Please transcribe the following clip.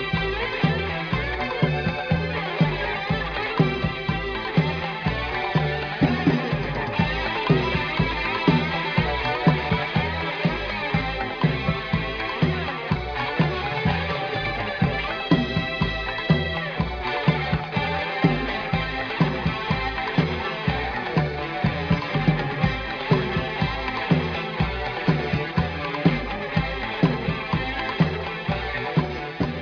(no speech)